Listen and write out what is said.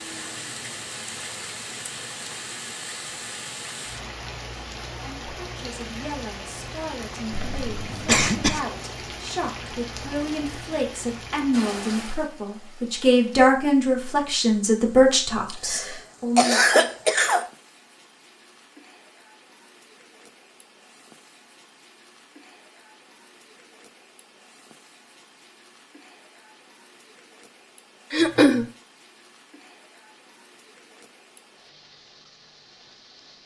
Of yellow, scarlet, and blue, flashed out, shot with brilliant flakes of emerald and purple, which gave darkened reflections of the birch tops. Only